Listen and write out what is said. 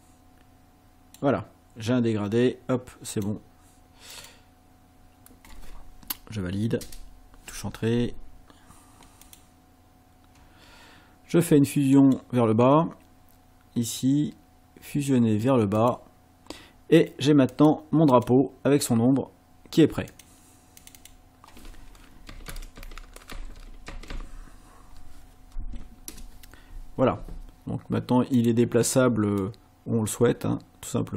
Voilà, j'ai un dégradé, hop, c'est bon. Je valide, touche entrée. Je fais une fusion vers le bas, ici, fusionner vers le bas. Et j'ai maintenant mon drapeau avec son ombre qui est prêt. Voilà, donc maintenant il est déplaçable où on le souhaite, hein, tout simplement.